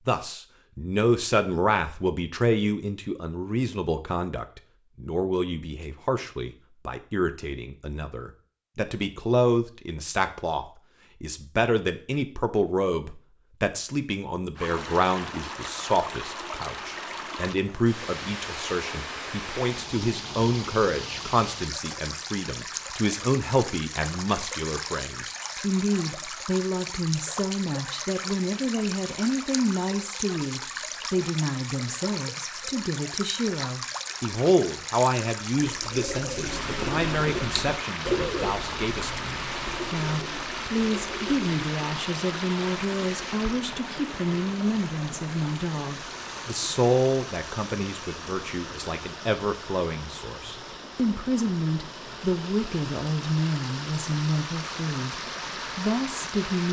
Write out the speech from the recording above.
Thus no sudden wrath will betray you into unreasonable conduct, nor will you behave harshly by irritating another. That to be clothed in sackcloth is better than any purple robe, that sleeping on the bare ground is the softest couch. And in proof of each assertion, he points to his own courage, constancy, and freedom, to his own healthy and muscular frames. Indeed, they loved him so much that whenever they had anything nice to eat, they denied themselves to give it to Shiro. Behold how I have used the senses, the primary conceptions that thou gavest me. Now, please give me the ashes of the mortar, as I wish to keep them in remembrance of my dog. The soul that companies with virtue is like an ever-flowing source. Imprisonment, the wicked old man was never freed. Thus did he